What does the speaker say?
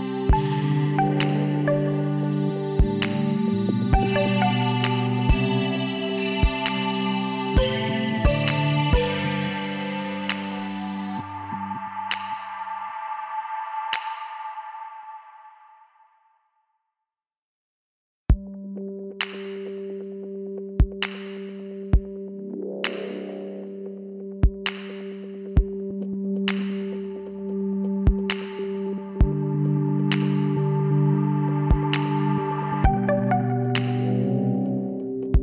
(no speech)